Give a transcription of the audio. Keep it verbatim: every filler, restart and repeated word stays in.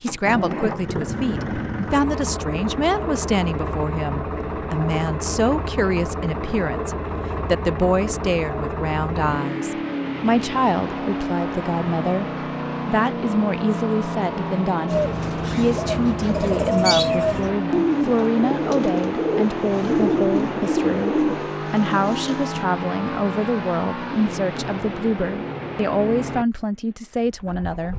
He scrambled quickly to his feet and found that a strange man was standing before him, a man so curious in appearance that the boy stared with round eyes. "My child," replied the godmother, "that is more easily said than done. He is too deeply in love with Florina." Florina obeyed and told the whole history, and how she was traveling over the world in search of the Blue Bird. They always found plenty to say to one another.